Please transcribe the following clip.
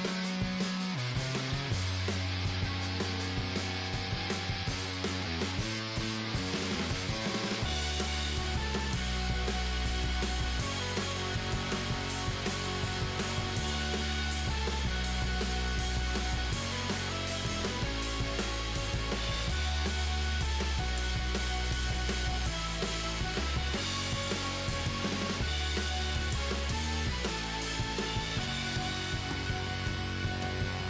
(no speech)